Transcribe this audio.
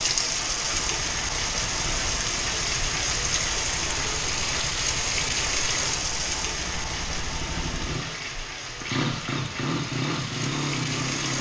(no speech)